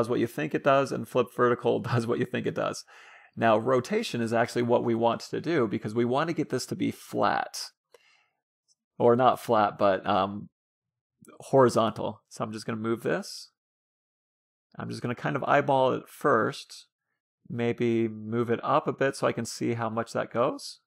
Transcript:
what you think it does, and flip vertical does what you think it does. Now, rotation is actually what we want to do because we want to get this to be flat. Or not flat, but horizontal. So I'm just going to move this. I'm just going to kind of eyeball it first. Maybe move it up a bit so I can see how much that goes.